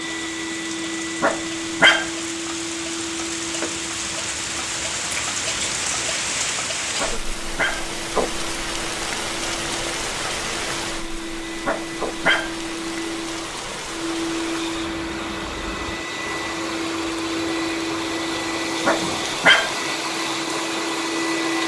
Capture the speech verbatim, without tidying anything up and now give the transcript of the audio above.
(no speech)